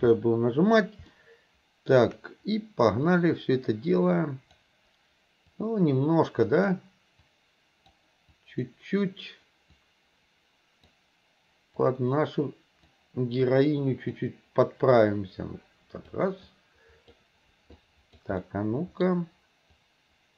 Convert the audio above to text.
что я буду нажимать. Так, и погнали все это дело. Ну, немножко, да? Чуть-чуть под нашу героиню чуть-чуть подправимся. Так, раз. Так, а ну-ка.